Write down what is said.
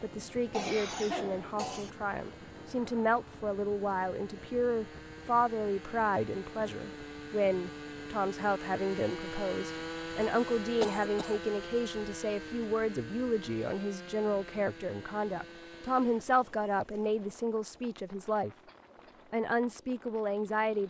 but the streak of irritation and hostile triumph seemed to melt for a little while into pure fatherly pride and pleasure, when, Tom's health having been proposed, and Uncle Dean having taken occasion to say a few words of eulogy on his general character and conduct, Tom himself got up and made the single speech of his life. An unspeakable anxiety